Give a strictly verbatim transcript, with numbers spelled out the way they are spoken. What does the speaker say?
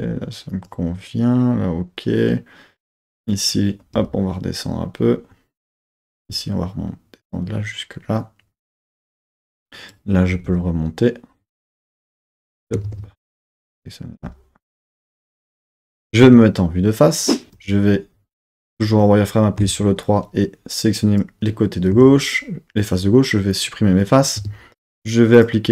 là, ça me convient. Là, ok. Ici, hop, on va redescendre un peu. Ici, on va remonter de là jusque là. Là, je peux le remonter. Hop. Et ça, là. Je vais me mettre en vue de face. Je vais toujours en wireframe appuyer sur le trois et sélectionner les côtés de gauche, les faces de gauche. Je vais supprimer mes faces. Je vais appliquer